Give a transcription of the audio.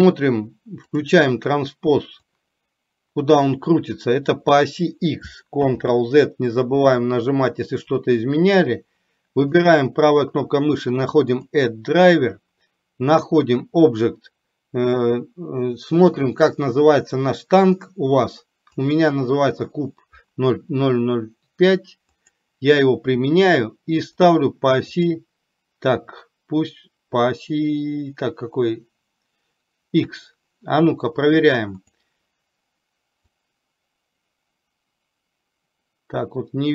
Смотрим, включаем транспоз, куда он крутится. Это по оси X. Ctrl-Z. Не забываем нажимать, если что-то изменяли. Выбираем правой кнопкой мыши, находим Add Driver. Находим Object. Смотрим, как называется наш танк у вас. У меня называется куб 005. Я его применяю и ставлю по оси. Так, пусть по оси. Так, какой? X. А ну-ка, проверяем. Так, вот не